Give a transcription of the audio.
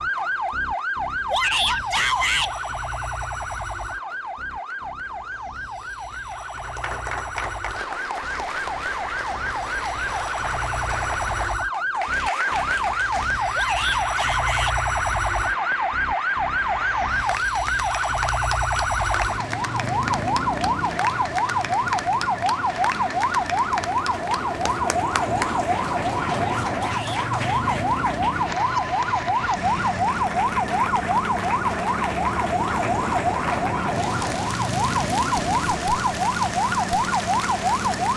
What are you doing?